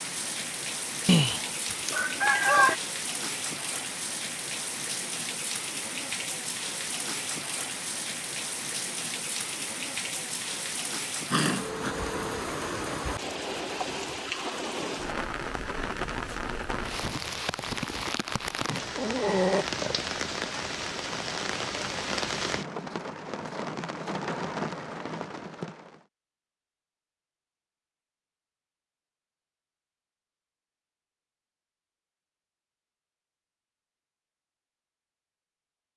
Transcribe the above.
(no speech)